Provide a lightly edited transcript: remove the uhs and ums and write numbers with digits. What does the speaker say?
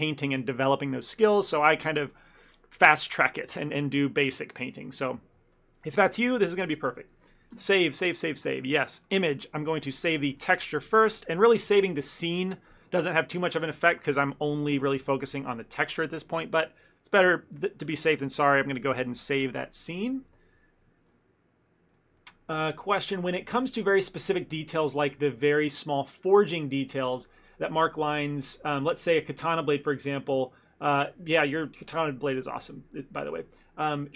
painting and developing those skills. So I kind of fast track it and do basic painting. So if that's you, this is going to be perfect. Save, save, save, save. Yes, image. I'm going to save the texture first, and really saving the scene doesn't have too much of an effect because I'm only really focusing on the texture at this point, but it's better to be safe than sorry. I'm going to go ahead and save that scene. Question, when it comes to very specific details like the very small forging details that mark lines, let's say a katana blade, for example. Yeah, your katana blade is awesome, by the way.